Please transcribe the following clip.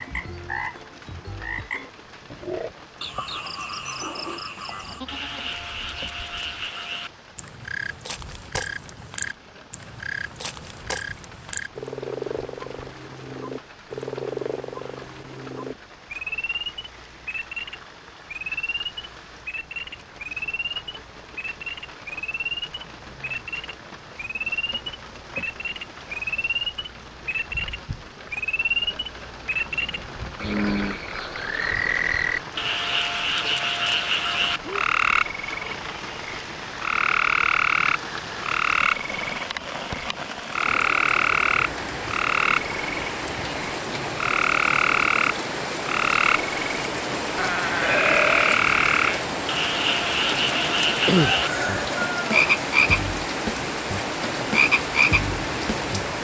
(no speech)